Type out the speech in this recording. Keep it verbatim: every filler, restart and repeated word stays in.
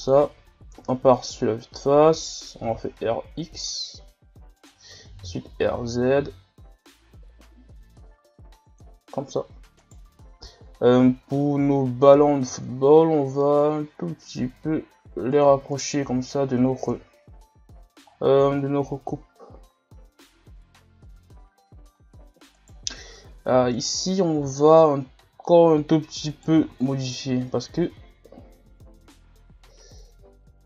ça. On part sur la vue de face, on fait R X, ensuite R Z, comme ça. Euh, pour nos ballons de football, on va un tout petit peu les rapprocher comme ça de notre euh, de notre coupe. Euh, ici, on va encore un tout petit peu modifier parce que